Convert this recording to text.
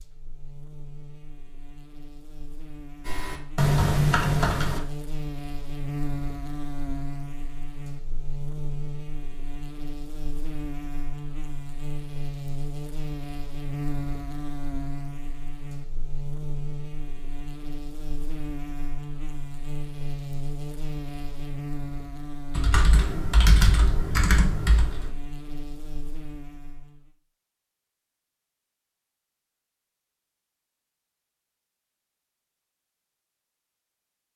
(no speech)